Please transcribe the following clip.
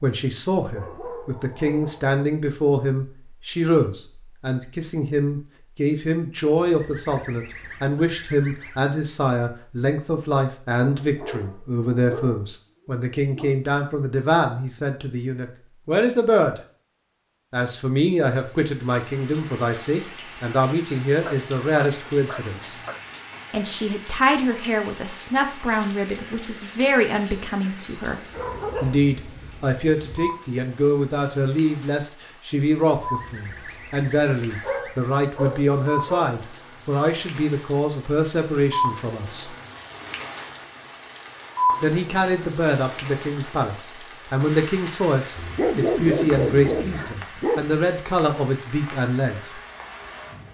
When she saw him, with the king standing before him, she rose, and kissing him, gave him joy of the Sultanate, and wished him and his sire length of life and victory over their foes. When the king came down from the divan, he said to the eunuch, "Where is the bird? As for me, I have quitted my kingdom for thy sake, and our meeting here is the rarest coincidence." And she had tied her hair with a snuff-brown ribbon, which was very unbecoming to her. "Indeed, I fear to take thee and go without her leave, lest she be wroth with me. And verily, the right would be on her side, for I should be the cause of her separation from us." Then he carried the bird up to the king's palace, and when the king saw it, its beauty and grace pleased him, and the red colour of its beak and legs.